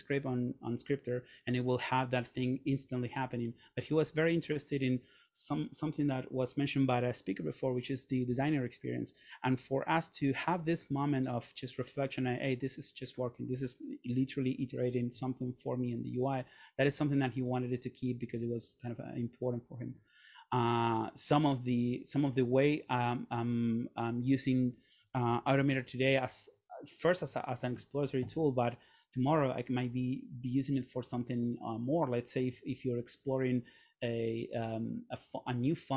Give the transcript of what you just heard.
script on Scripter, and it will have that thing instantly happening. But he was very interested in something that was mentioned by a speaker before, which is the designer experience. And for us to have this moment of just reflection, hey, this is just working, this is literally iterating something for me in the UI, that is something that he wanted it to keep because it was kind of important for him. Some of the way I'm using Automator today as an exploratory tool, but tomorrow I might be using it for something more. Let's say if you're exploring a new font